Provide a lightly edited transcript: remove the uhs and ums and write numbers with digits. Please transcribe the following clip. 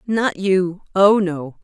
Not you. Oh, no.